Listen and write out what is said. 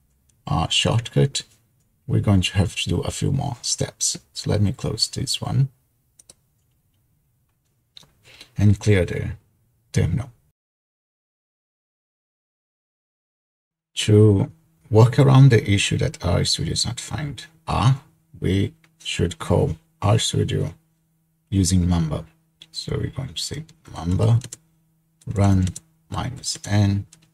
shortcut, we're going to have to do a few more steps. So let me close this one and clear the terminal. To work around the issue that RStudio is not find R, we should call RStudio using Mamba. So we're going to say Mamba run -n